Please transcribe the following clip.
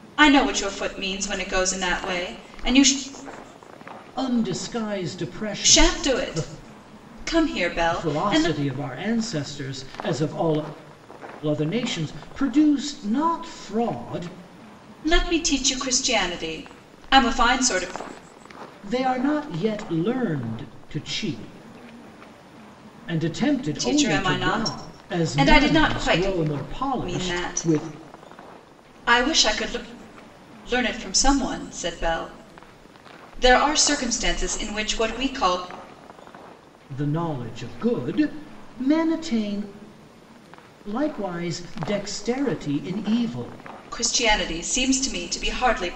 I know what your foot means when it goes in that way, and you undisguised depression. Shan't do it. Come here, Belle. The philosophy of our ancestors, as of all other nations, produced not fraud. Let me teach you Christianity. I'm a fine sort of... They are not yet learned to cheat, and attempted teacher, only am to I not? As and I did not quite more polished mean that. With... I wish I could learn it from someone, said Belle. There are circumstances in which what we call the knowledge of good men attain likewise dexterity in evil. Christianity seems to me to be hardly